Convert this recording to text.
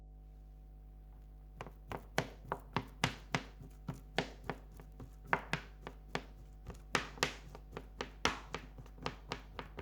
(no speech)